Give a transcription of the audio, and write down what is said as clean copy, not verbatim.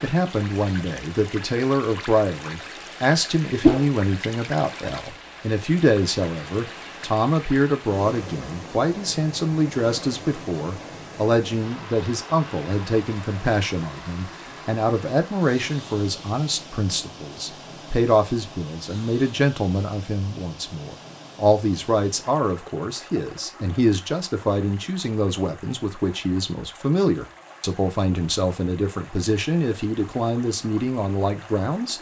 It happened one day that the tailor of Brierley asked him if he knew anything about Elle. In a few days, however, Tom appeared abroad again, quite as handsomely dressed as before, alleging that his uncle had taken compassion on him, and out of admiration for his honest principles, paid off his bills and made a gentleman of him once more. All these rights are, of course, his, and he is justified in choosing those weapons with which he is most familiar. Will find himself in a different position if he decline this meeting on like grounds?